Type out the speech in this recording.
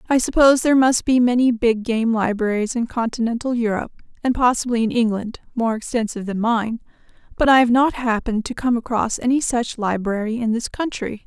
I suppose there must be many big game libraries in continental Europe, and possibly in England, more extensive than mine, but I have not happened to come across any such library in this country.